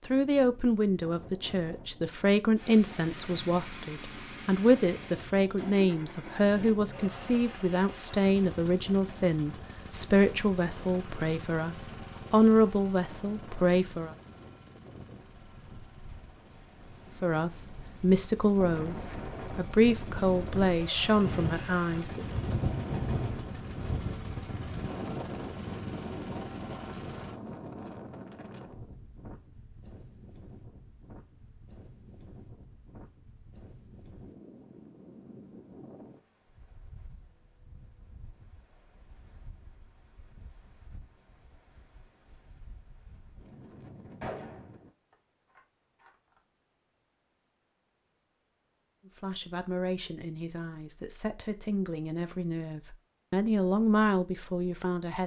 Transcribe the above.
Through the open window of the church the fragrant incense was wafted, and with it the fragrant names of her who was conceived without stain of original sin. Spiritual vessel, pray for us. Honourable vessel, pray for us. Mystical rose. A brief cold blaze shone from her eyes flash of admiration in his eyes that set her tingling in every nerve. Many a long mile before you found a head